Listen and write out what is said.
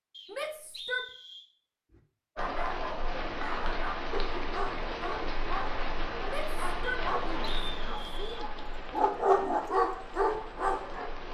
(no speech)